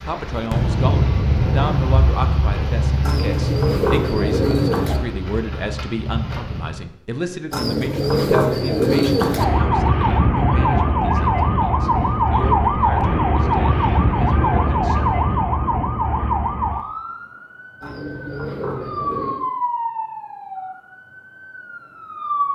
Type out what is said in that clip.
Paw Patrol was gone. Dom no longer occupied a desk at the case. Inquiries, so discreetly worded as to be uncompromising, elicited from the matron the information that the house had been under new management these 18 months. The old proprietor was dead, and his mother had a son.